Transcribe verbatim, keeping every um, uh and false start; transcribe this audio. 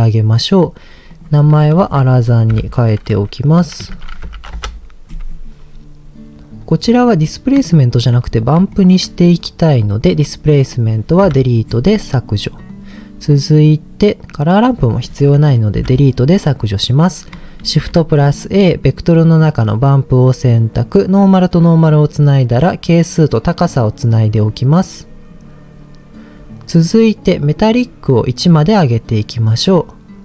あげましょう。名前はアラザンに変えておきます。こちらはディスプレイスメントじゃなくてバンプにしていきたいので、ディスプレイスメントはデリートで削除。続いて、カラーランプも必要ないのでデリートで削除します。シフトプラス A、ベクトルの中のバンプを選択。ノーマルとノーマルをつないだら、係数と高さをつないでおきます。続いて、メタリックをいちまで上げていきましょう。